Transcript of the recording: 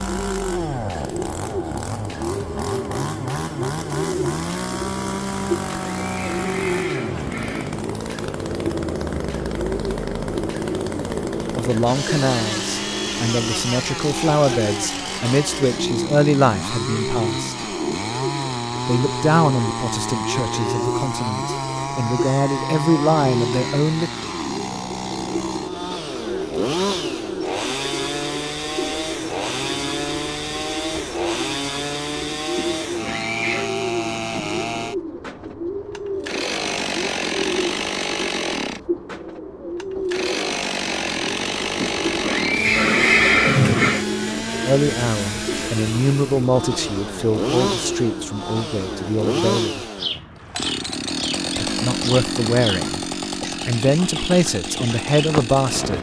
Of the long canals, and of the symmetrical flower beds amidst which his early life had been passed. They looked down on the Protestant churches of the continent, and regarded every line of their own early hour. An innumerable multitude filled all the streets from Aldgate to the Old Bailey. Not worth the wearing. And then to place it on the head of a bastard